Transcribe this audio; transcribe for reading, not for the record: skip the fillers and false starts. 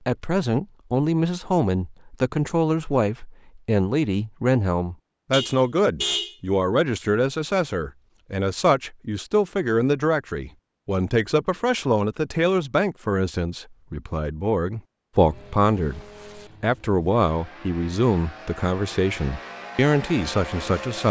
At present only Mrs. Homan, the controller's wife, and Lady Rehnhjelm." "That's no good! You are registered as assessor, and as such you still figure in the directory." "One takes up a fresh loan at the Tailors' Bank, for instance," replied Borg. Falk pondered. After a while he resumed the conversation. "Guarantee such and such a sum.